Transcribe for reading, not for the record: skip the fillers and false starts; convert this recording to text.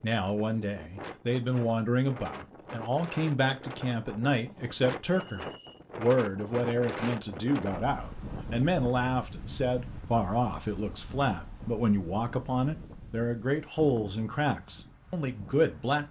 Now one day they had been wandering about, and all came back to camp at night except Tyrker. Word of what Eric meant to do got out, and men laughed and said, "Far off it looks flat, but when you walk upon it there are great holes and cracks. Only good black